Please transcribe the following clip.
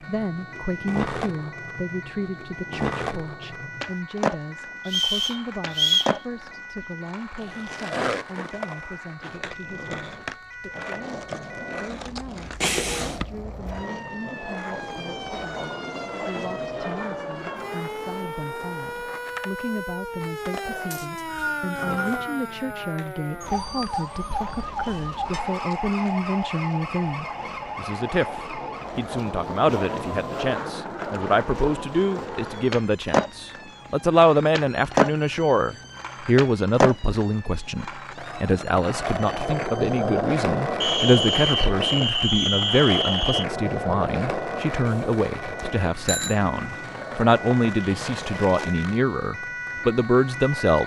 Then, quaking with fear, they retreated to the church porch, and Jabez, uncorking the bottle, first took a long pull himself, and then presented it to his wife. But Jabez, though the malice, drew the mere independent spirits together. They walked timorously, and side by side, looking about them as they proceeded, and on reaching the churchyard gate, they halted to pluck up courage before opening and venturing within. This is a tiff. He'd soon talk him out of it if he had the chance, and what I propose to do is to give him the chance. Let's allow the man an afternoon ashore. Here was another puzzling question, and as Alice could not think of any good reason, and as the caterpillar seemed to be in a very unpleasant state of mind, she turned away to have sat down, for not only did they cease to draw any nearer, but the birds themselves